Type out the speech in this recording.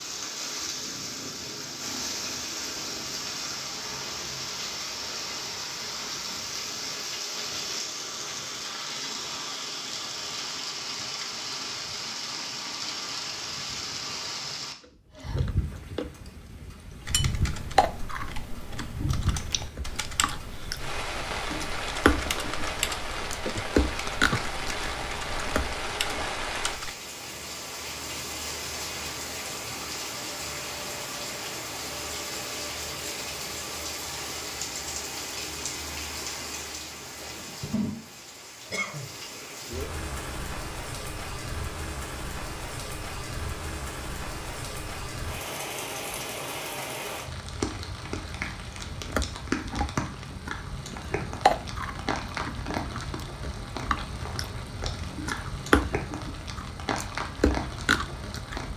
(no speech)